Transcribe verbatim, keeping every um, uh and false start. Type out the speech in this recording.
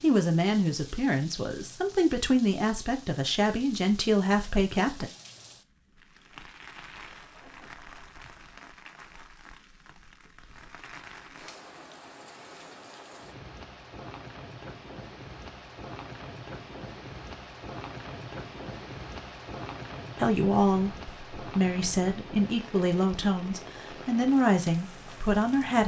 He was a man whose appearance was something between the aspect of a shabby, genteel half-pay captain. "Tell you all," Mary said in equally low tones, and then rising, put on her hat